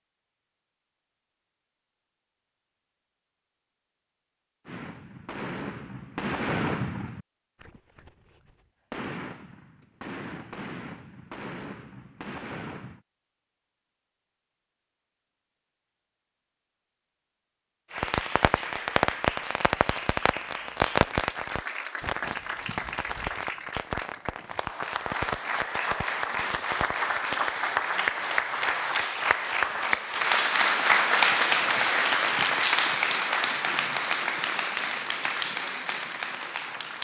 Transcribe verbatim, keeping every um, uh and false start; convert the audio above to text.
(no speech)